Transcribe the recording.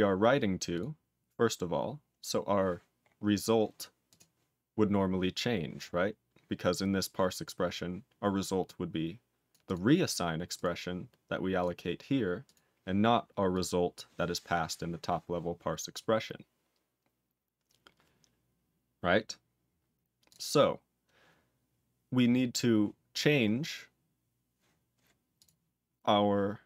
we are writing to, first of all, so our result would normally change, right? Because in this parse expression, our result would be the reassign expression that we allocate here, and not our result that is passed in the top level parse expression. Right? So, we need to change our